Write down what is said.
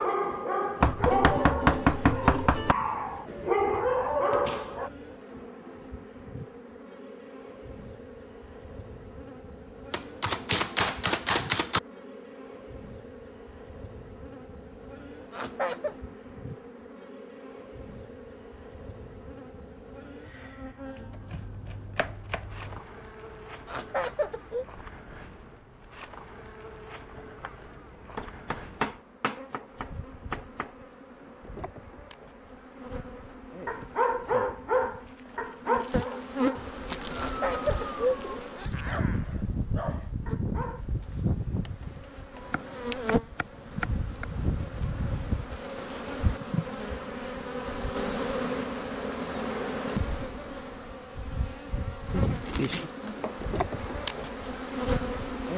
Fish.